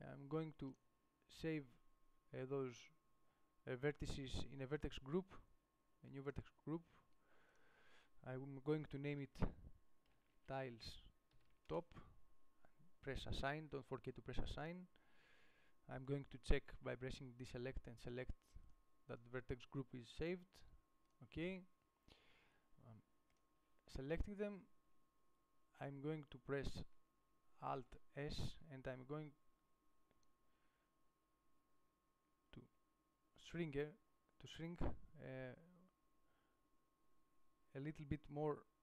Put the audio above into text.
I'm going to save those vertices in a vertex group, a new vertex group. I'm going to name it tiles top. Press assign, don't forget to press assign. I'm going to check by pressing deselect and select that the vertex group is saved. Okay, selecting them, I'm going to press Alt S and I'm going to shrink a little bit more